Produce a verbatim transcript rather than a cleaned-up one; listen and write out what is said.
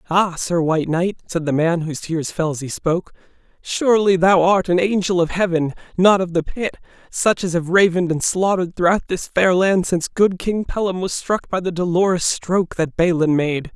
"Ah, Sir White Knight," said the man, whose tears fell as he spoke, "surely thou art an angel of heaven, not of the pit, such as have ravened and slaughtered throughout this fair land since good King Pellam was struck by the dolorous stroke that Balin made."